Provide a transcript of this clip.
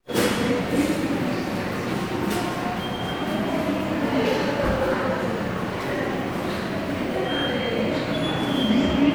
(no speech)